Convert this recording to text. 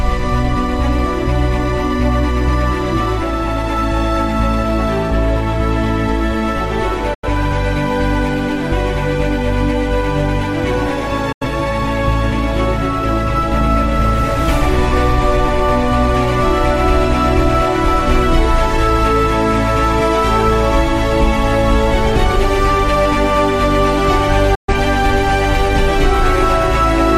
(no speech)